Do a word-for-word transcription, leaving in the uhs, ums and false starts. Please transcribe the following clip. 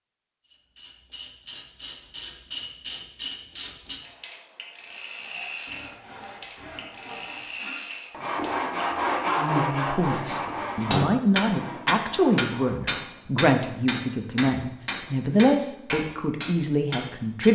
Of course, you might not have actuated Werner, granted he was the guilty man. Nevertheless, it could easily have contributed